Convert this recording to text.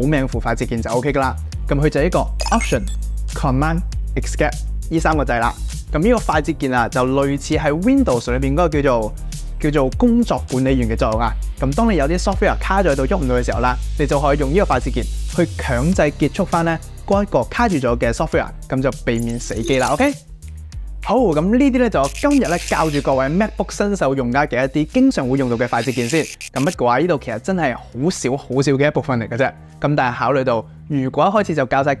好命符快捷鍵就 OK 噶啦。咁佢就係一個 Option、Command、Escape 呢3個掣啦。咁呢個快捷鍵啊，就類似係 Windows 裏邊嗰個叫做工作管理員嘅作用啊。咁當你有啲 software 卡咗喺度喐唔到嘅時候啦，你就可以用呢個快捷鍵去強制結束翻咧嗰一個卡住咗嘅 software， 咁就避免死機啦。OK。好，咁呢啲咧就今日咧教住各位 MacBook 新手用家嘅一啲經常會用到嘅快捷鍵先。咁不過話呢度其實真係好少嘅一部分嚟嘅啫。咁但係考慮到如果一開始就教晒